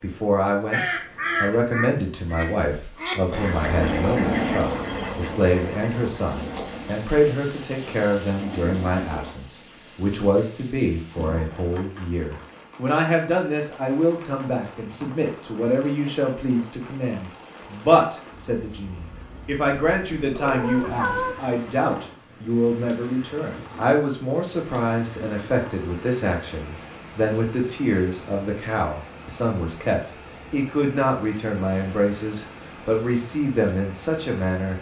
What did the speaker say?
Before I went, I recommended to my wife, of whom I had no mistrust, the slave and her son, and prayed her to take care of them during my absence, which was to be for a whole year. When I have done this, I will come back and submit to whatever you shall please to command. But, said the genie, if I grant you the time you ask, I doubt you will never return. I was more surprised and affected with this action than with the tears of the cow. The son was kept. He could not return my embraces, but received them in such a manner